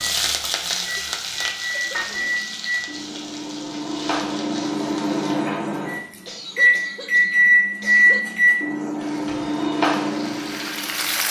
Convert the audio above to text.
(no speech)